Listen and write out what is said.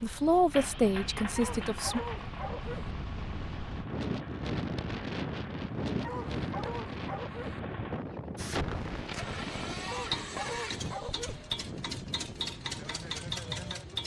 The floor of the stage consisted of